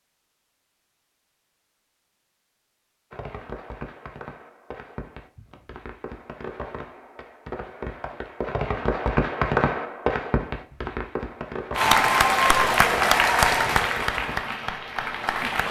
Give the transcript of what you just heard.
(no speech)